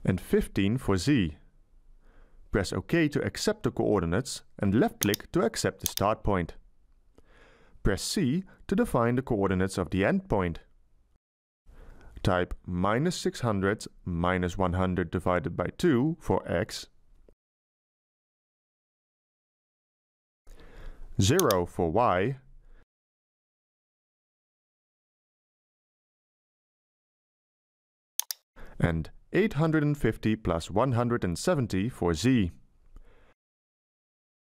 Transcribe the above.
and 15 for Z. Press OK to accept the coordinates and left-click to accept the start point. Press C to define the coordinates of the end point. Type -600 minus 100 divided by 2 for x, 0 for y, and 850 plus 170 for z.